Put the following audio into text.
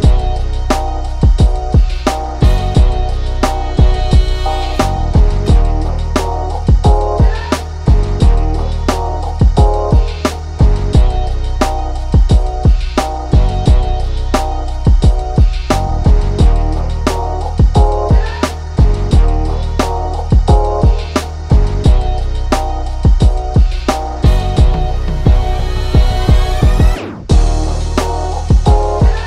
(no speech)